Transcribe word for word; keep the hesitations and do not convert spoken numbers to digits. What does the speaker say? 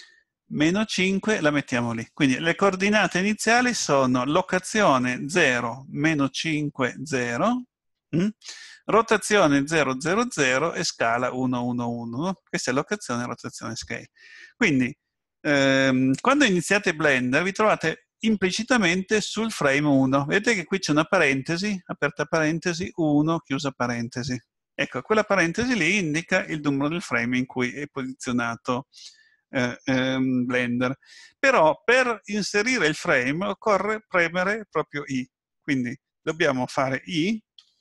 meno cinque la mettiamo lì. Quindi le coordinate iniziali sono locazione zero, meno cinque, zero, mh? rotazione zero, zero, zero e scala uno, uno, uno. Questa è locazione, rotazione, scale. Quindi ehm, quando iniziate Blender vi trovate implicitamente sul frame uno. Vedete che qui c'è una parentesi, aperta parentesi, uno, chiusa parentesi. Ecco, quella parentesi lì indica il numero del frame in cui è posizionato eh, ehm, Blender. Però per inserire il frame occorre premere proprio I. Quindi dobbiamo fare I,